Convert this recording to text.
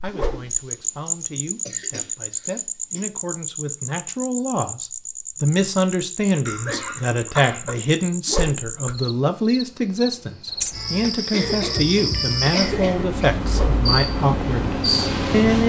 I was going to expound to you, step by step, in accordance with natural laws, the misunderstandings that attack the hidden center of the loveliest existence, and to confess to you the manifold effects of my awkwardness.